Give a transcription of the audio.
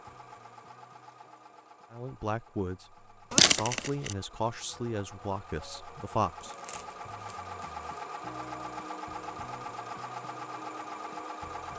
Prowling black woods, as softly and as cautiously as Glaucus, the fox.